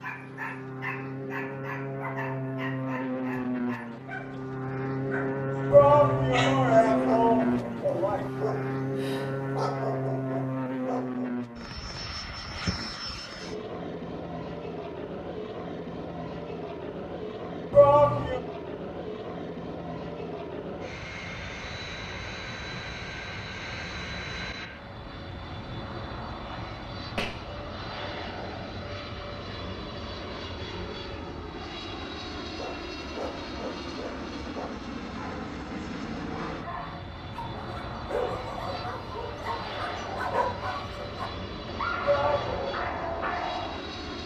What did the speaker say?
(no speech)